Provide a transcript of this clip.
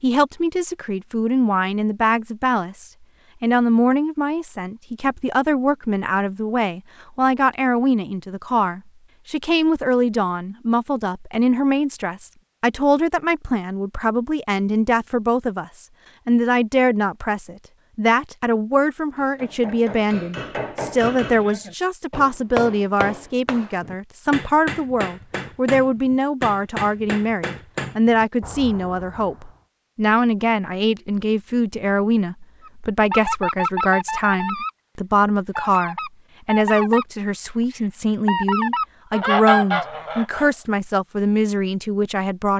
He helped me to secrete food and wine in the bags of ballast, and on the morning of my ascent he kept the other workmen out of the way while I got Arowhena into the car. She came with early dawn, muffled up and in her maid's dress. I told her that my plan would probably end in death for both of us, and that I dared not press it, that at a word from her it should be abandoned, still that there was just a possibility of our escaping together to some part of the world where there would be no bar to our getting married, and that I could see no other hope. Now and again I ate and gave food to Arowhena, but by guesswork as regards time, at the bottom of the car, and as I looked at her sweet and saintly beauty, I groaned and cursed myself for the misery into which I had brought